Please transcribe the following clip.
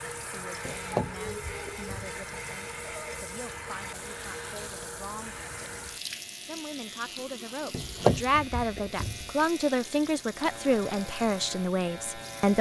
So you're getting a man not a different thing. But you'll find that you caught hold of the wrong person. Some women caught hold of the rope, were dragged out of their depth, clung till their fingers were cut through, and perished in the waves. And